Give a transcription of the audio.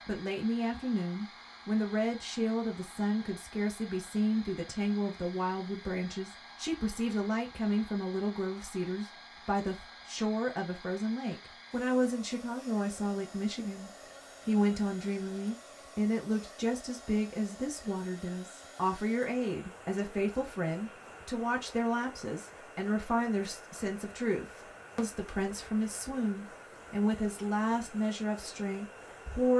But late in the afternoon, when the red shield of the sun could scarcely be seen through the tangle of the wildwood branches, she perceived a light coming from a little grove of cedars by the shore of a frozen lake. "When I was in Chicago, I saw Lake Michigan," he went on dreamily, "and it looked just as big as this water does." Offer your aid, as a faithful friend, to watch their lapses and refine their sense of truth. Was the prince from his swoon, and with his last measure of strength poured